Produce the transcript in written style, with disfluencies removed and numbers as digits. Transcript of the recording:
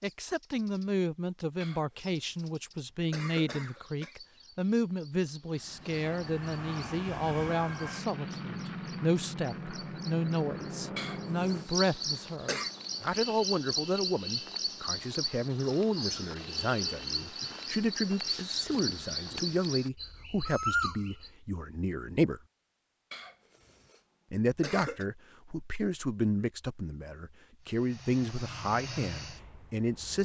Excepting the movement of embarkation which was being made in the creek, a movement visibly scared and uneasy all around the solitude. No step, no noise, no breath was heard. Not at all wonderful that a woman, conscious of having her own mercenary designs on you, should attribute similar designs to a young lady who happens to be your near neighbor; and that the doctor, who appears to have been mixed up in the matter, carried things with a high hand, and insisted